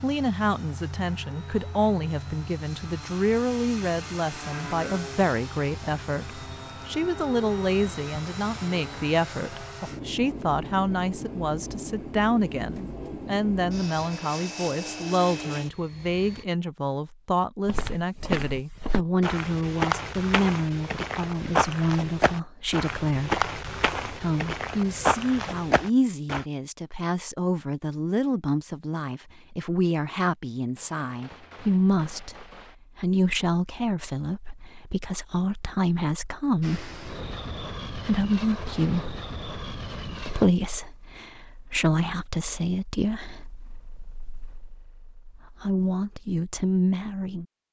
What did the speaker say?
Lena Houghton's attention could only have been given to the drearily read lesson by a very great effort. She was a little lazy and did not make the effort. She thought how nice it was to sit down again, and then the melancholy voice lulled her into a vague interval of thoughtless inactivity. "I wonder who it was. The memory of it all is wonderful," she declared. "You see how easy it is to pass over the little bumps of life if we are happy inside. You must, and you shall care, Philip, because our time has come, and I want you. Please, shall I have to say it, dear? I want you to marry me."